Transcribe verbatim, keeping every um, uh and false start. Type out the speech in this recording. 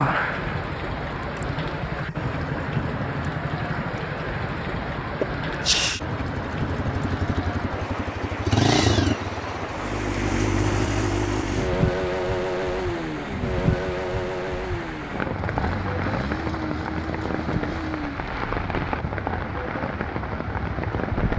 (no speech)